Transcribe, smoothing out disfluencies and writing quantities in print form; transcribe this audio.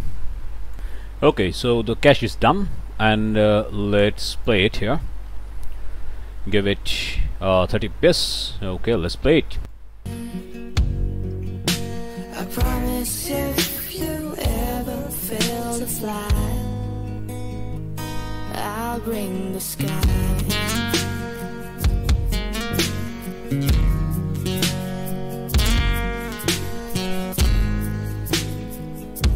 Okay, so the cache is done, and let's play it here. Give it 30 FPS. Okay, let's play it. I promise if you ever fail to fly, I'll bring the sky.